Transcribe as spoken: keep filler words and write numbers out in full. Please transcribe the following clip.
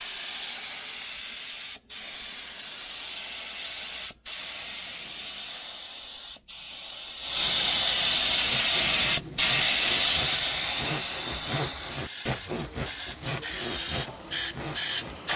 (no speech)